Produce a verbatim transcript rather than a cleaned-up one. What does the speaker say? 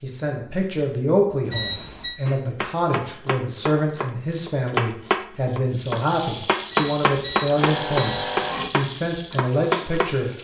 He sent a picture of the Oakley home and of the cottage where the servant and his family had been so happy. To one of its salient points, he sent an alleged picture